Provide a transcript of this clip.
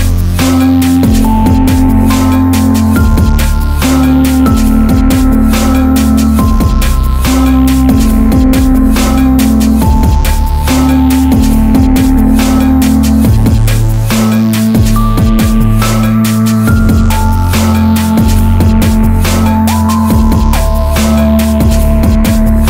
(no speech)